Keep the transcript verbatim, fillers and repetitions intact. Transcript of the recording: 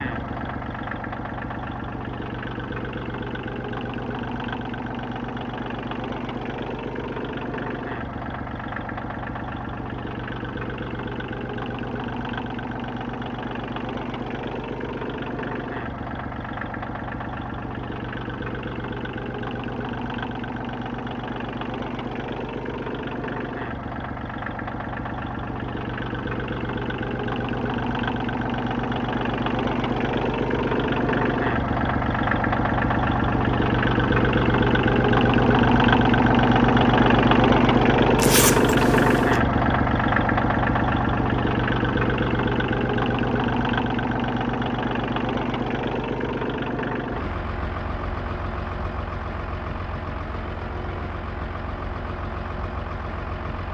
(no speech)